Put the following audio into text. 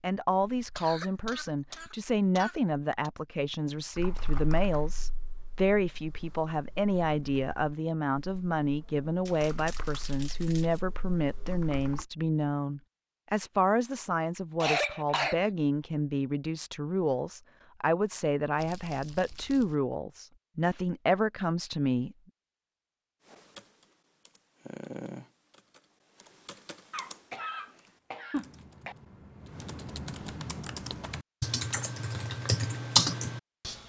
and all these calls in person, to say nothing of the applications received through the mails. Very few people have any idea of the amount of money given away by persons who never permit their names to be known. As far as the science of what is called begging can be reduced to rules, I would say that I have had but 2 rules. Nothing ever comes to me.